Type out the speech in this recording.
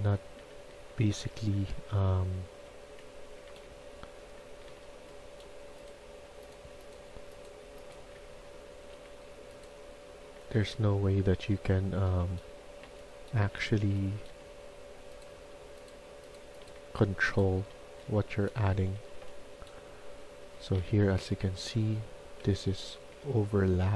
not basically there's no way that you can actually control what you're adding. So here, as you can see, this is overlap.